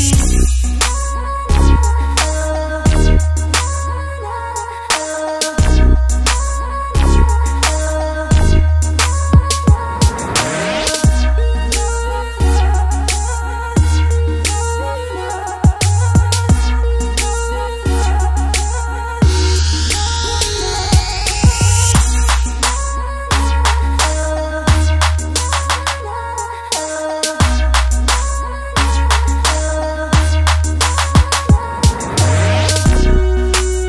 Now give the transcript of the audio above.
(no speech)